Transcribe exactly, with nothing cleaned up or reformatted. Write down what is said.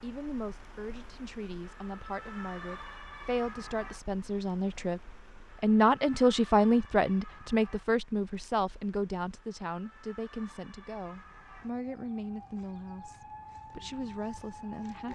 Even the most urgent entreaties on the part of Margaret failed to start the Spencers on their trip, and not until she finally threatened to make the first move herself and go down to the town did they consent to go. Margaret remained at the mill house, but she was restless and unhappy.